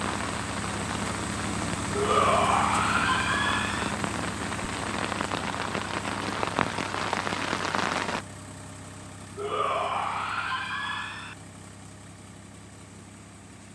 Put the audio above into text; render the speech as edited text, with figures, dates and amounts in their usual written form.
(no speech)